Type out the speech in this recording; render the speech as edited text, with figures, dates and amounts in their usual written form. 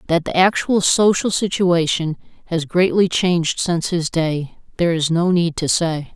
that the actual social situation has greatly changed since his day, there is no need to say.